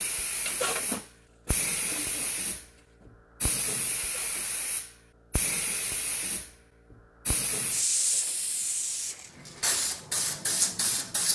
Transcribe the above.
(no speech)